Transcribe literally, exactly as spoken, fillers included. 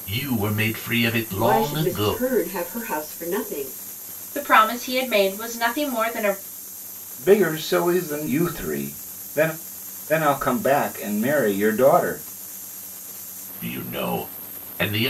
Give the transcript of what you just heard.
You were made free of it long ago. Why should Miss Heard have her house for nothing? The promise he had made was nothing more than a... bigger sillies than you three. Then, then I'll come back and marry your daughter. You know, and the